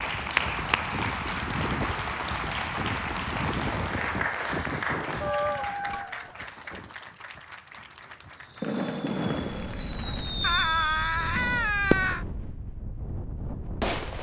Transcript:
(no speech)